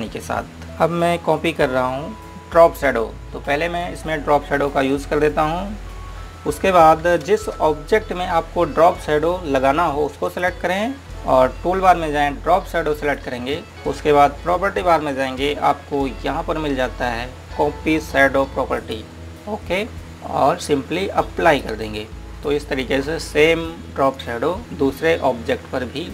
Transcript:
के साथ। अब मैं कॉपी कर रहा हूँ ड्रॉप शैडो, तो पहले मैं इसमें ड्रॉप शैडो का यूज़ कर देता हूँ। उसके बाद जिस ऑब्जेक्ट में आपको ड्रॉप शैडो लगाना हो उसको सेलेक्ट करें और टूल बार में जाएं, ड्रॉप शैडो सेलेक्ट करेंगे। उसके बाद प्रॉपर्टी बार में जाएंगे, आपको यहाँ पर मिल जाता है कॉपी शैडो प्रॉपर्टी, ओके, और सिंपली अप्लाई कर देंगे। तो इस तरीके से सेम ड्रॉप शैडो दूसरे ऑब्जेक्ट पर भी